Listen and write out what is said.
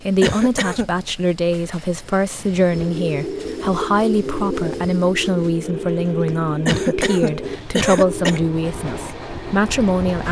In the unattached bachelor days of his first sojourning here, how highly proper an emotional reason for lingering on would have appeared to trouble some dubiousness. Matrimonial